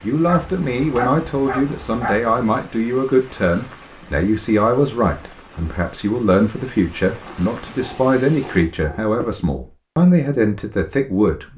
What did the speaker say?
You laughed at me when I told you that someday I might do you a good turn. Now you see I was right, and perhaps you will learn for the future not to despise any creature, however small. When they had entered the thick wood